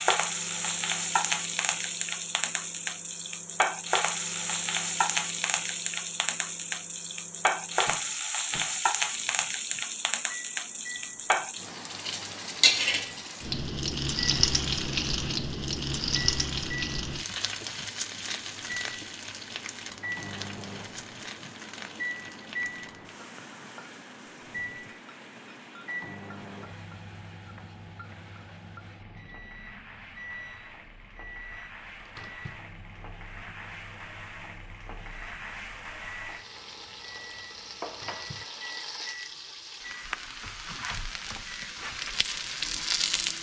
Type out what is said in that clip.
(no speech)